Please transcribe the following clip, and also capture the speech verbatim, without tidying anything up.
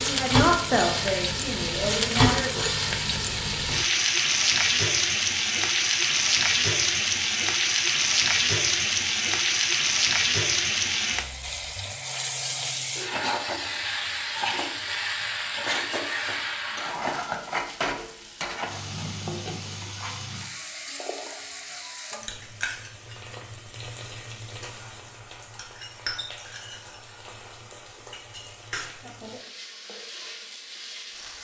He had not felt very keenly over the matter. I'll put it.